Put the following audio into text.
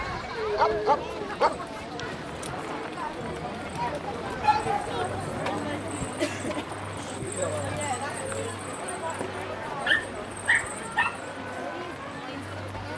(no speech)